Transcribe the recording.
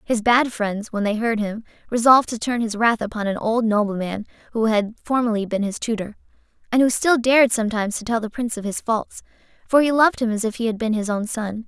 His bad friends, when they heard him, resolved to turn his wrath upon an old nobleman who had formerly been his tutor, and who still dared sometimes to tell the prince of his faults, for he loved him as if he had been his own son.